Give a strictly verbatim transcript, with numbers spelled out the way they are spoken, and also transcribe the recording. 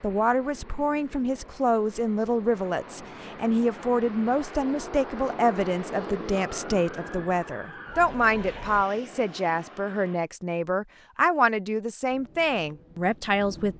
The water was pouring from his clothes in little rivulets, and he afforded most unmistakable evidence of the damp state of the weather. "Don't mind it, Polly," said Jasper, her next neighbor. "I want to do the same thing." Reptiles with